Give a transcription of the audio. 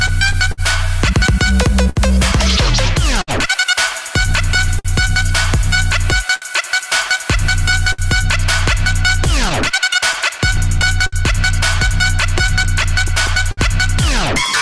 (no speech)